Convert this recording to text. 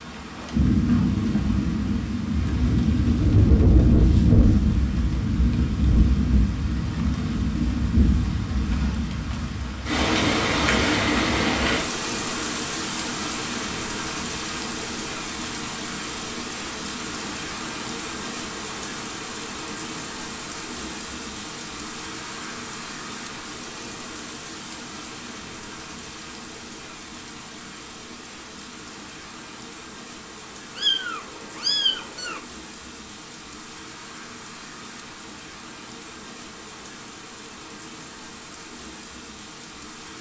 (no speech)